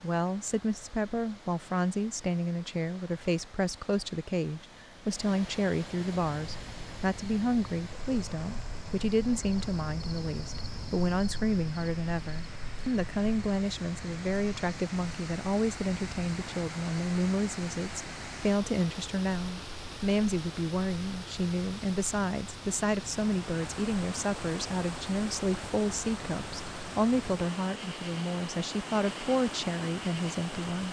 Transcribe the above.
"Well," said Mrs. Pepper, while Phronsie, standing in a chair with her face pressed close to the cage, was telling Cherry through the bars not to be hungry, please don't, which he didn't seem to mind in the least, but went on screaming harder than ever. The cunning blandishments of a very attractive monkey that always had entertained the children on their numerous visits failed to interest her now. Mamsie would be worrying, she knew, and besides, the sight of so many birds eating their suppers out of generously full seed cups only filled her heart with remorse as she thought of poor Cherry and his empty one.